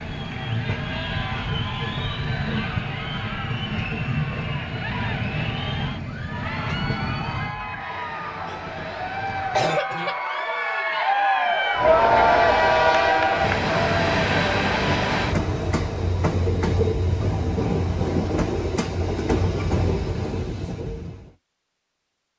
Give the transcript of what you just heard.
(no speech)